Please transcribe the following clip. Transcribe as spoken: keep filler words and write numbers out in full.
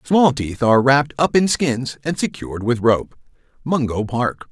Small teeth are wrapped up in skins and secured with rope. Mungo Park.